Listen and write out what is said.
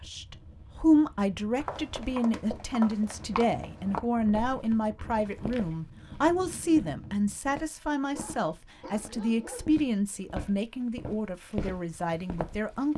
whom I directed to be in attendance today, and who are now in my private room, I will see them and satisfy myself as to the expediency of making the order for their residing with their uncle.